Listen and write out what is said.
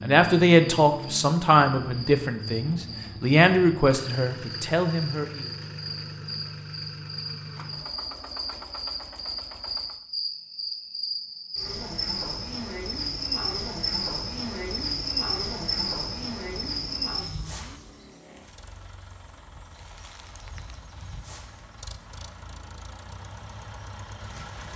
And after they had talked for some time of indifferent things, Leander requested her to tell him her age.